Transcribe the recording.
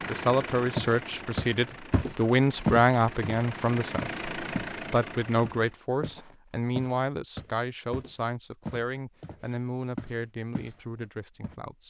The salutary search proceeded, the wind sprang up again from the south, but with no great force, and meanwhile the sky showed signs of clearing and the moon appeared dimly through the drifting clouds.